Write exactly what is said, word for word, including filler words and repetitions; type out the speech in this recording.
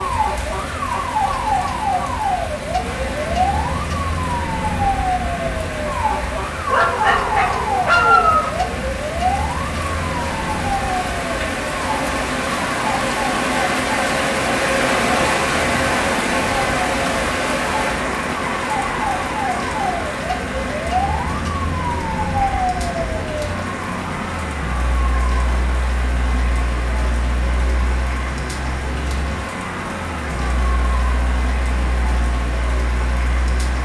(no speech)